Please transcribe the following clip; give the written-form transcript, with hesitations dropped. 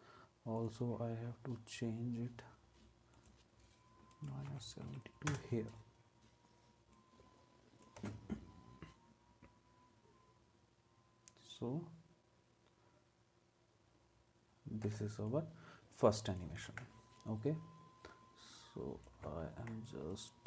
Also I have to change it -72 here. So this is our first animation. Okay, so I am just